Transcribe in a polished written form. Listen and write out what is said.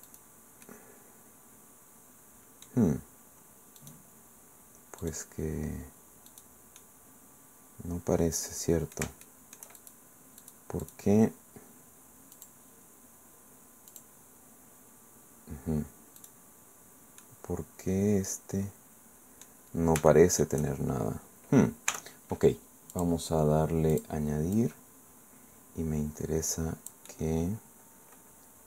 Pues que no parece cierto. ¿Por qué? ¿Por qué este no parece tener nada? Ok, vamos a darle añadir y me interesa que